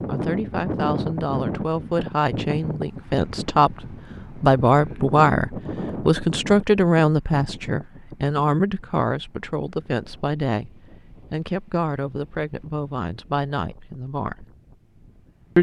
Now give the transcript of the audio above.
A $35,000 12-foot-high chain-link fence topped by barbed wire was constructed around the pasture, and armored cars patrolled the fence by day and kept guard over the pregnant bovines by night in the barn.